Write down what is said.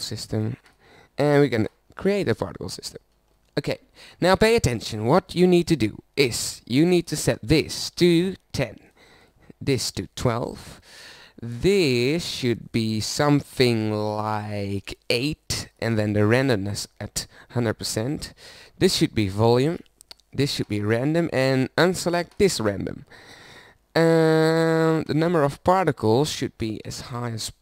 system, and we can create a particle system. Okay, now pay attention. What you need to do is you need to set this to 10, this to 12. This should be something like 8, and then the randomness at 100%. This should be volume. This should be random, and unselect this random. The number of particles should be as high as